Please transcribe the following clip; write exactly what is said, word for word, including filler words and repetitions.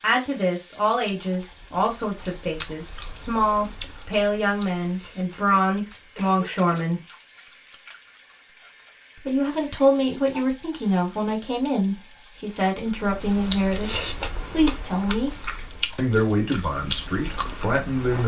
Add to this all ages, all sorts of faces, small, pale young men, and bronzed, longshoremen. "But you haven't told me what you were thinking of when I came in," he said, interrupting his narrative. "Please tell me." "Their way to Bond Street, flattening their